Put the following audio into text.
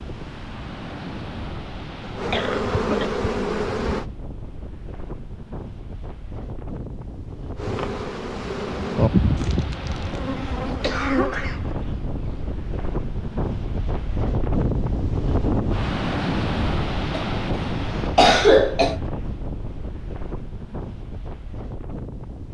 (no speech)